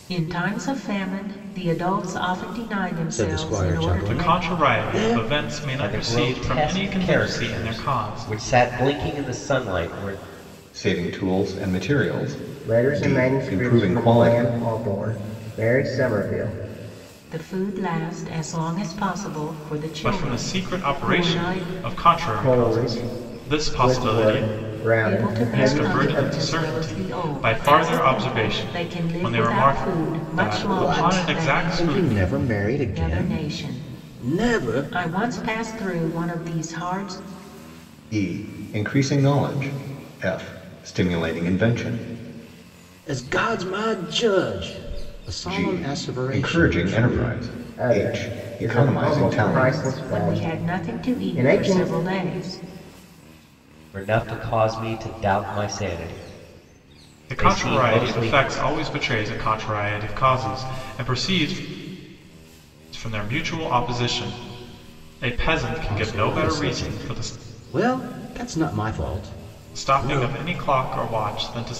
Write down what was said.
In times of famine, the adults often deny themselves in order to... The contrariety of events may not proceed from any contingency in their cause. Which sat blinking in the sunlight were... saving tools and materials. Letters and manuscripts improving quality. William Hawthorne, Mary Somerville. The food lasts as long as possible for the children. But from the secret operation of contrary causes, this possibility is converted into certainty by farther observation when they remark that upon an exact scrutiny, he never married again. Never. I once passed through one of these hard... E. Increasing knowledge. F. Stimulating invention. As God's my judge. A solemn asseveration. Encouraging enterprise. H. Economizing talent. When we had nothing to eat for several days. Enough to cause me to doubt my sanity. The contrariety of effects always betrays a contrariety of causes, and proceeds from their mutual opposition. A peasant can give no better reason for the... Well, that's not my fault. Stopping of any clock or watch than to